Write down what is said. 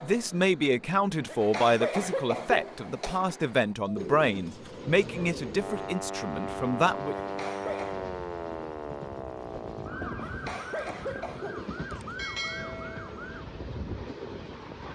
This may be accounted for by the physical effect of the past event on the brain, making it a different instrument from that which...